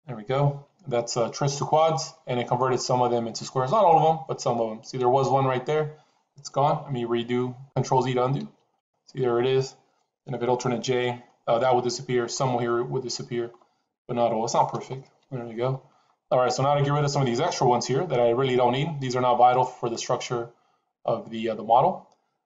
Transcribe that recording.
There we go. That's tris to quads, and it converted some of them into squares. Not all of them, but some of them. See, there was one right there. It's gone. Let me redo. Control-Z to undo. See, there it is. And if it alternate J, that will disappear. Some here would disappear, but not all. It's not perfect. There we go. All right, so now to get rid of some of these extra ones here that I really don't need. These are not vital for the structure of the model.